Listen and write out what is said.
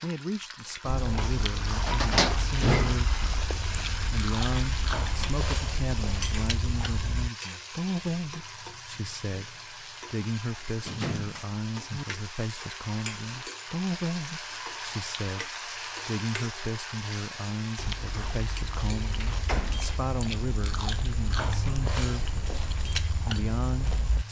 We had reached the spot on the river where and beyond, smoke at the cabin was rising above the mountain. "Go away," she said, digging her fist into her eyes until her face was calm again. "Go away," she said, digging her fist into her eyes until her face was calm again. The spot on the river where he had seen her, and beyond,